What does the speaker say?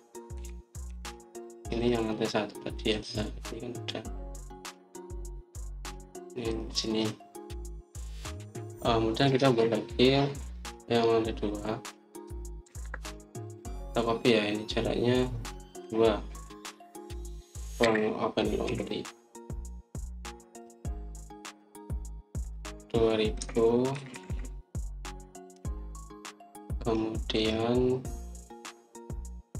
Ini yang lantai 1 tadi ya, ini kan udah. Ini di sini. Kemudian kita buat lagi yang lantai 2. Kita copy ya, ini jaraknya 2. Open laundry 2000, kemudian